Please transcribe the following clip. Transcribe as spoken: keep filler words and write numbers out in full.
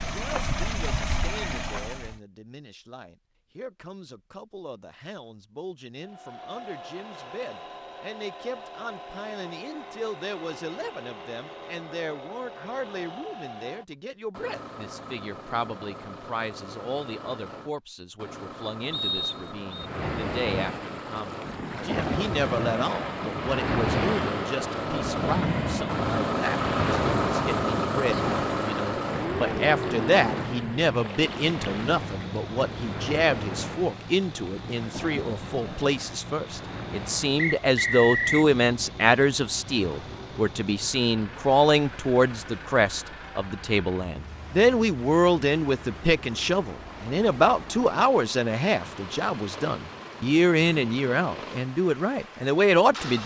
Whilst we was a-standing there in the diminished light, here comes a couple of the hounds bulging in from under Jim's bed, and they kept on piling in till there was eleven of them, and there weren't hardly room in there to get your breath. This figure probably comprises all the other corpses which were flung into this ravine the day after the combat. Jim, he never let on, but what it was moving, just a piece of rock or something like that, was getting his breath, you know. But after that, he never bit into nothing but what he jabbed his fork into it in three or four places first. It seemed as though two immense adders of steel were to be seen crawling towards the crest of the tableland. Then we whirled in with the pick and shovel, and in about two hours and a half, the job was done. Year in and year out, and do it right, and the way it ought to be done.